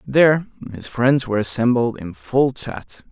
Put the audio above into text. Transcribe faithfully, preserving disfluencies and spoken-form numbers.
There, his friends were assembled in full chat.